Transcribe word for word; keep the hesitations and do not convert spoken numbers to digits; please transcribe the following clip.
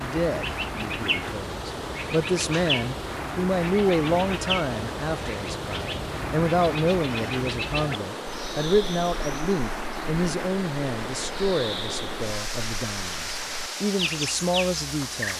dead, you but this man, whom I knew a long time after his crime, and without knowing that he was a convict, had written out at length in his own hand the story of this affair of the diamonds, even to the smallest detail,